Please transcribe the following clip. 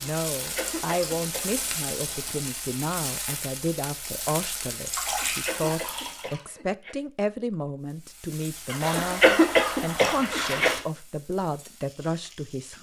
No, I won't miss my opportunity now as I did after Austerlitz, he thought, expecting every moment to meet the monarch and conscious of the blood that rushed to his